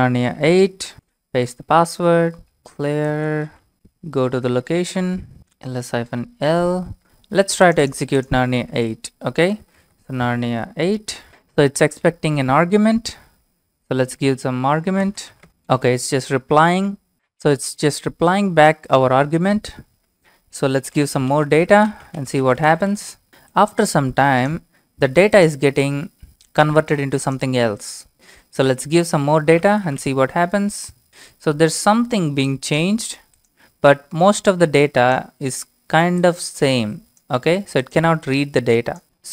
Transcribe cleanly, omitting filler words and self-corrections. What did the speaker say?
Narnia 8, paste the password, clear, go to the location, ls-l. Let's try to execute Narnia 8, okay? So Narnia 8, so it's expecting an argument. So let's give some argument. Okay, it's just replying. So it's just replying back our argument. So let's give some more data and see what happens. After some time, the data is getting converted into something else. So let's give some more data and see what happens. So there's something being changed, but most of the data is kind of same. Okay, so it cannot read the data.